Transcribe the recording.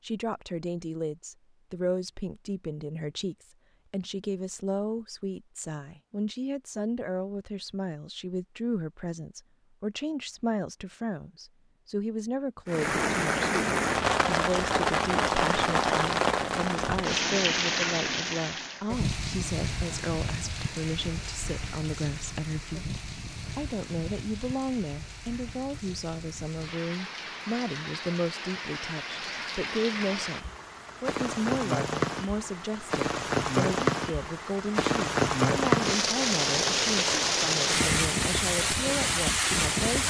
She dropped her dainty lids. The rose pink deepened in her cheeks, and she gave a slow, sweet sigh. When she had sunned Earl with her smiles, she withdrew her presence, or changed smiles to frowns, so he was never clothed with too much sweetness. His voice took a deep, passionate tone, and his eyes filled with the light of love. "Ah," she said, as Earl asked permission to sit on the grass at her feet. "I don't know that you belong there." And of all who saw the summer wooing, Maddie was the most deeply touched, but gave no sign. What was more lovely, more suggestive, than a wheat field with golden sheep? Maddie and tell Mother if she insists on it in the room, I shall appeal at once to my very